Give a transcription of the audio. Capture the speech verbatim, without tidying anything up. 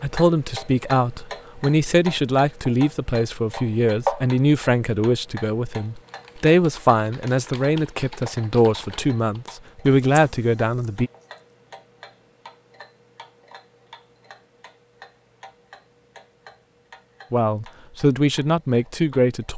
I told him to speak out, when he said he should like to leave the place for a few years, and he knew Frank had a wish to go with him. The day was fine, and as the rain had kept us indoors for two months, we were glad to go down on the beach. Well, so that we should not make too great a